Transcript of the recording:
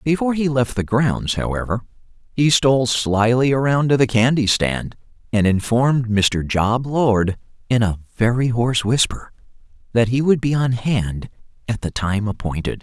Before he left the grounds, however, he stole slyly around to the candy stand and informed Mr. Job Lord in a very hoarse whisper that he would be on hand at the time appointed.